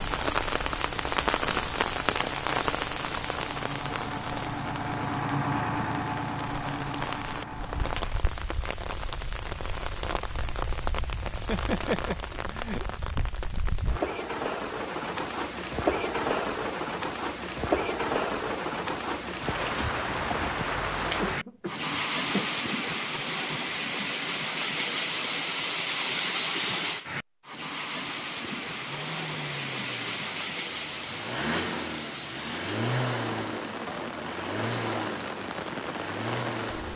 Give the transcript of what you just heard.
(no speech)